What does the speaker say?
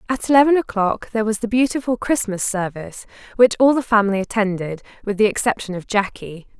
At 11 o'clock, there was the beautiful Christmas service, which all the family attended, with the exception of Jackie,